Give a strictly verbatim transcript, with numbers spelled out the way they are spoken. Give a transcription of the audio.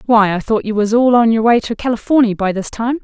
Why, I thought you was all on your way to California by this time.